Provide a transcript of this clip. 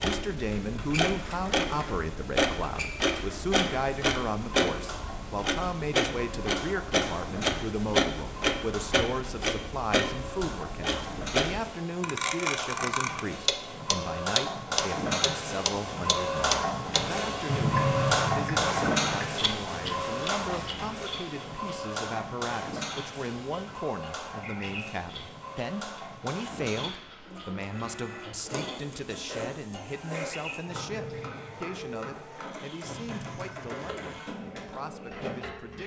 Mr. Damon, who knew how to operate the Red Cloud, was soon guiding her on the course, while Tom made his way to the rear compartment through the motor room, where the stores of supplies and food were kept. In the afternoon, the speed of the ship was increased, and by night they had covered several hundred miles. That afternoon, Tom visited some parts and wires and a number of complicated pieces of apparatus which were in one corner of the main cabin. Then, when he failed, the man must have sneaked into the shed and hidden himself in the ship. Of it, and he seemed quite delighted with the prospect of his prediction.